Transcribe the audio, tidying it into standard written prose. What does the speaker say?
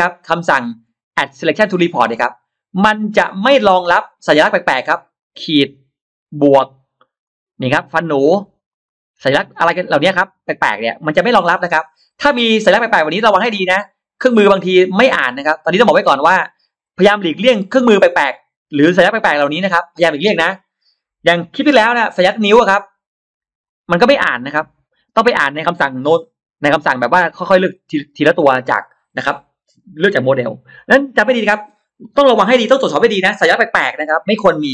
ครับคำสั่ง add selection to report เนี่ยครับมันจะไม่รองรับสัญลักษณ์แปลกๆครับขีดบวกนี่ครับฟันหนูสัญลักษณ์อะไรกันเหล่านี้ครับแปลกๆเนี่ยมันจะไม่รองรับนะครับถ้ามีสัญลักษณ์แปลกๆวันนี้ระวังให้ดีนะเครื่องมือบางทีไม่อ่านนะครับตอนนี้ต้องบอกไว้ก่อนว่าพยายามหลีกเลี่ยงเครื่องมือแปลกๆหรือสัญลักษณ์แปลกๆเหล่านี้นะครับพยายามหลีกเลี่ยงนะอย่างคลิปที่แล้วนะสัญลักษณ์นิ้วครับมันก็ไม่อ่านนะครับต้องไปอ่านในคำสั่งโน้ตในคำสั่งแบบว่าค่อยๆเลือกทีละตัวจากนะครับเลือกจากโมเดลนั้นจำไม่ดีครับต้องระวังให้ดีต้องตรวจสอบให้ดีนะสัญลักษณ์แปลกๆนะครับไม่ควรมี